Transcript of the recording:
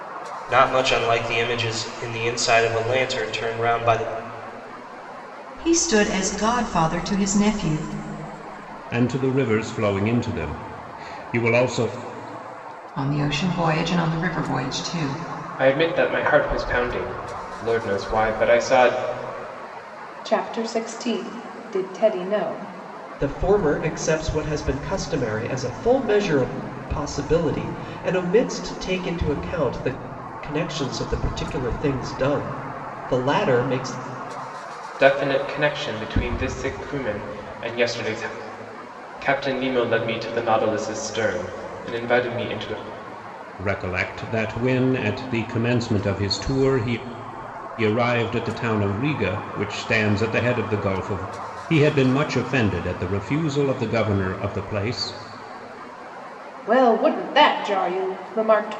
not much unlike the images in the inside of a lantern turned round by the... He stood as godfather to his nephew. And to the rivers flowing into them. You will also... On the ocean voyage and on the river voyage too. I admit that my heart was pounding. Lord knows why, but I saw... Chapter 16. Did Teddy know? The former accepts what has been customary as a full measure of possibility and omits to take into account the connections of the particular things done. The latter makes definite connection between this sick crewman and yesterday's... Captain Nemo led me to the Nautilus's stern and invited me into it. Recollect that when, at the commencement of his tour, he arrived at the town of Riga, which stands at the head of the Gulf of... He had been much offended at the refusal of the governor of the place. Well, wouldn't that jar you? Remarked